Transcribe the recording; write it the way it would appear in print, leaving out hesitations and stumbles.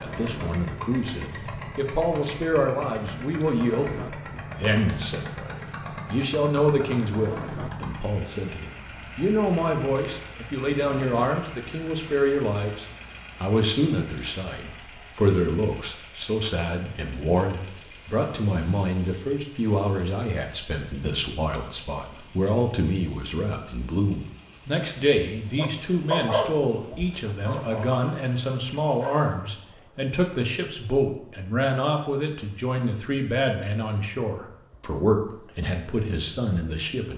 This one, the cruise ship. If Paul will spare our lives, we will yield. Then said Friday, "Ye shall know the king's will." And Paul said to them, "You know my voice. If you lay down your arms, the king will spare your lives." I was soon at their side, for their looks, so sad and worn, brought to my mind the first few hours I had spent in this wild spot, where all to me was wrapped in gloom. Next day these two men stole each of them a gun and some small arms, and took the ship's boat and ran off with it to join the 3 bad men on shore for work, and had put his son in the ship